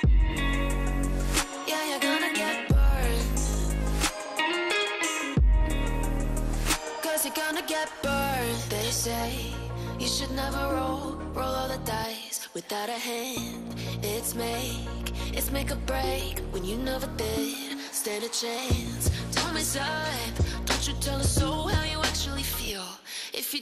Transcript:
Yeah, you're gonna get burned, 'cause you're gonna get burned. They say you should never roll all the dice without a hand. It's make or break when you never did stand a chance. Tell me, son, don't you tell us so how you actually feel. If you